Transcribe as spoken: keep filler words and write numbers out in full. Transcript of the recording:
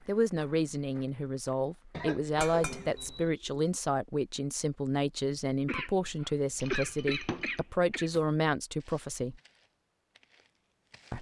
There was no reasoning in her resolve. It was allied to that spiritual insight which, in simple natures and in proportion to their simplicity, approaches or amounts to prophecy.